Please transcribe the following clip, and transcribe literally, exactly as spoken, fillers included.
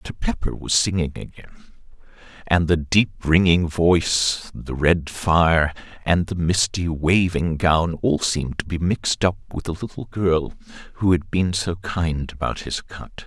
Pepper was singing again, and the deep ringing voice, the red fire, and the misty waving gown all seemed to be mixed up with the little girl who had been so kind about his cut.